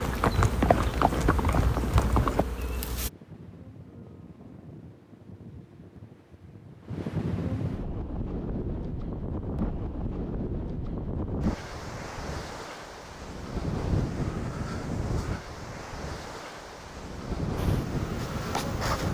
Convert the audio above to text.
(no speech)